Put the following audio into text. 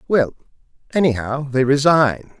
Well, anyhow, they resigned.